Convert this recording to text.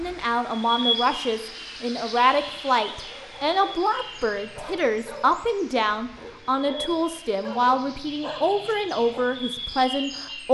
in and out among the rushes in erratic flight, and a blackbird titters up and down on a tool stem while repeating over and over his pleasant